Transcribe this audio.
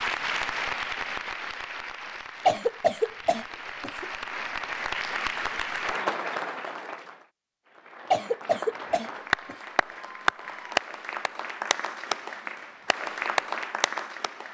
(no speech)